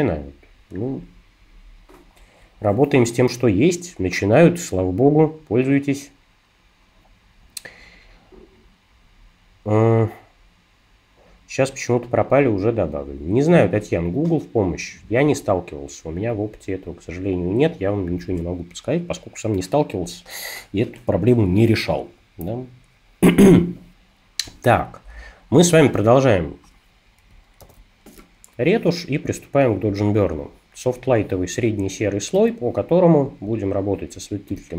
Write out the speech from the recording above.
начинают. Ну, работаем с тем, что есть. Начинают, слава богу, пользуйтесь. Сейчас почему-то пропали, уже добавили. Не знаю, Татьяна, Google в помощь. Я не сталкивался. У меня в опыте этого, к сожалению, нет. Я вам ничего не могу подсказать, поскольку сам не сталкивался и эту проблему не решал. Да? Так, мы с вами продолжаем ретушь и приступаем к Dodge & Burn. Софтлайтовый средний серый слой, по которому будем работать со осветителем